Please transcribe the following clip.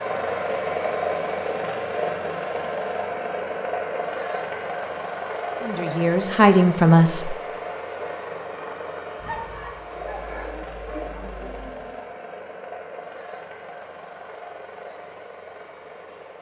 Years hiding from us.